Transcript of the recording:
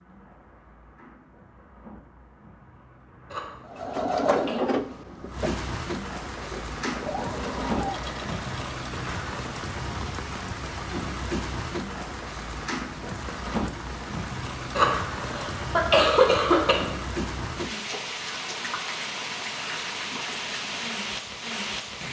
(no speech)